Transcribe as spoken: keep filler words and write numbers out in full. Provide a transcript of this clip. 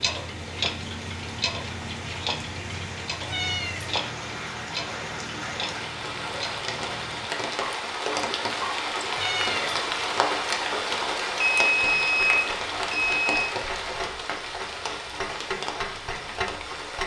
(no speech)